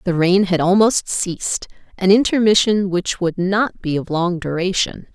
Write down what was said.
The rain had almost ceased, an intermission which would not be of long duration.